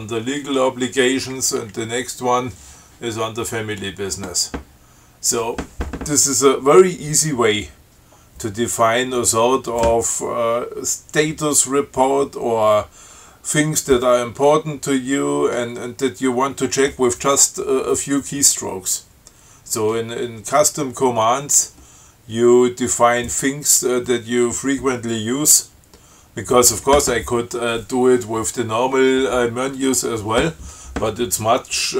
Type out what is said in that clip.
on the legal obligations, and the next one is on the family business. So this is a very easy way to define a sort of status report or things that are important to you and that you want to check with just a few keystrokes. So in custom commands you define things that you frequently use, because of course I could do it with the normal menus as well, but it's much